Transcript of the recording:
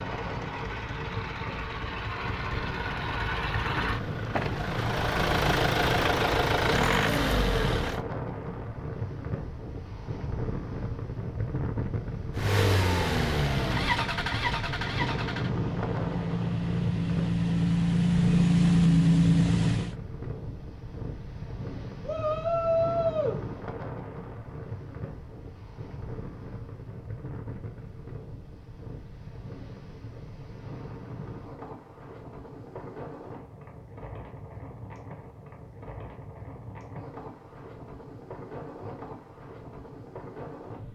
(no speech)